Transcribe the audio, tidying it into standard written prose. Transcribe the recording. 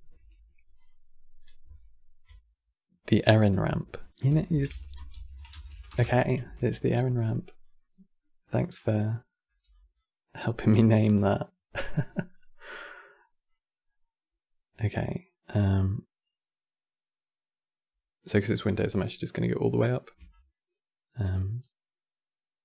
The Erin ramp. You know, okay, it's the Erin ramp. Thanks for helping me name that. Okay, so because it's Windows, I'm actually just going to go all the way up.